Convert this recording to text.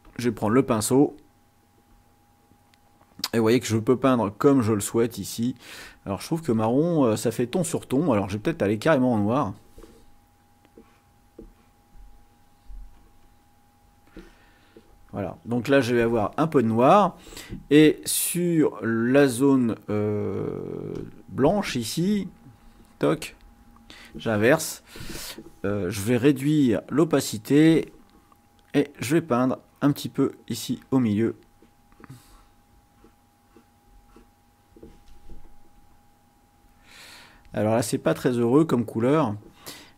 Je vais prendre le pinceau. Et vous voyez que je peux peindre comme je le souhaite ici. Alors je trouve que marron, ça fait ton sur ton. Alors je vais peut-être aller carrément en noir. Voilà, donc là je vais avoir un peu de noir. Et sur la zone blanche ici, toc, j'inverse. Je vais réduire l'opacité. Et je vais peindre un petit peu ici au milieu. Alors là c'est pas très heureux comme couleur.